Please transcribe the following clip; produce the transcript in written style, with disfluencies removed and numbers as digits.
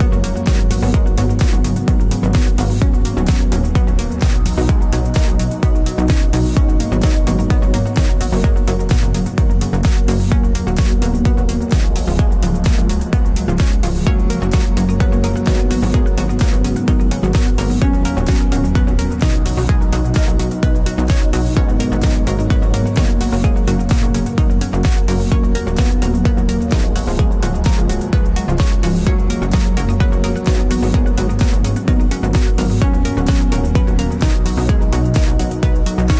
(no speech)